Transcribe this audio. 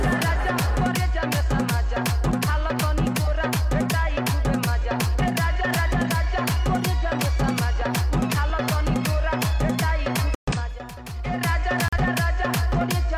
(no speech)